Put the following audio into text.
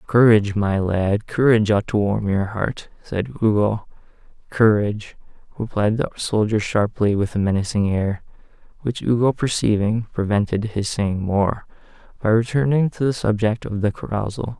"Courage, my lad, courage ought to warm your heart," said Ugo. "Courage," replied the soldier sharply with a menacing air, which Ugo, perceiving, prevented his saying more, by returning to the subject of the carousal.